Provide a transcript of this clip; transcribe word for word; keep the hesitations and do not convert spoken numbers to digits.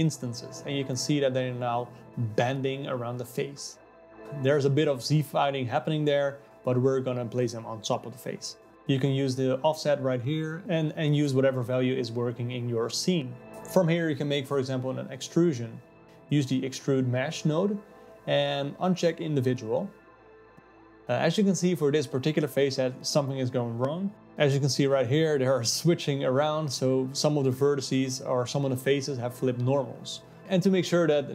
instances, and you can see that they're now bending around the face. There's a bit of Z-fighting happening there, but we're gonna place them on top of the face. You can use the offset right here and, and use whatever value is working in your scene. From here you can make, for example, an extrusion. Use the extrude mesh node and uncheck individual. Uh, as you can see, for this particular face head, something is going wrong. As you can see right here, they are switching around, so some of the vertices or some of the faces have flipped normals. And to make sure that